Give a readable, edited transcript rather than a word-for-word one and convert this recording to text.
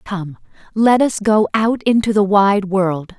Come, let us go out into the wide world.